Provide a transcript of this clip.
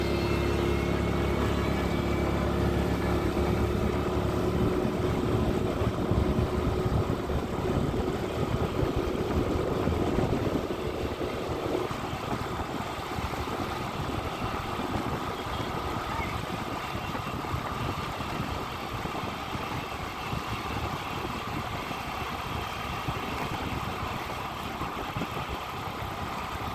(no speech)